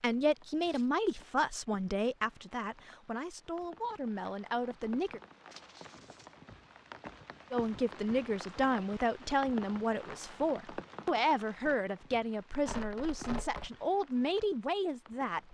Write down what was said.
And yet he made a mighty fuss one day after that when I stole a watermelon out of the nigger. Go and give the niggers a dime without telling them what it was for. Who ever heard of getting a prisoner loose in such an old matey way as that?